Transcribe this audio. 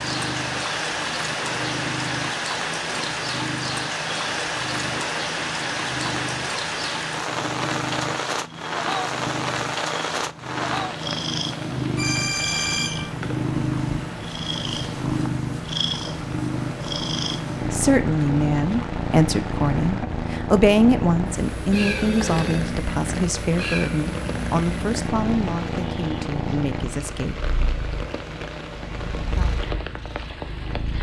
"Certainly, ma'am," answered Corny, obeying at once and inwardly resolving to deposit his fair burden on the first fallen log they came to and make his escape.